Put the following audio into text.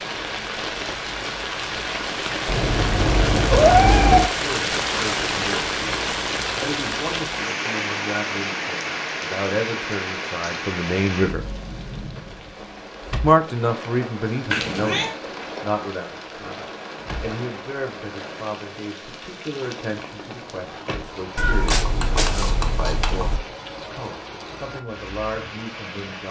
Without ever turning aside from the main river. Marked enough for even Benito to know it, not without his and he observed that his father gave particular attention to the question so serious by its form. Something like a large Newfoundland